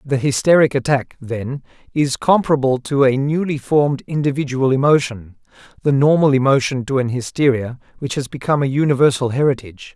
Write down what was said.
The hysteric attack, then, is comparable to a newly formed individual emotion, the normal emotion to an hysteria which has become a universal heritage.